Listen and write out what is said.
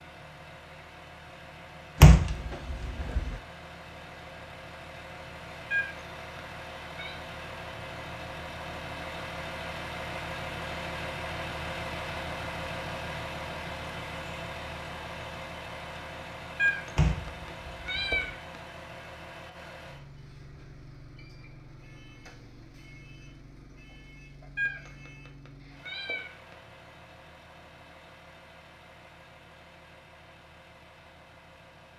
(no speech)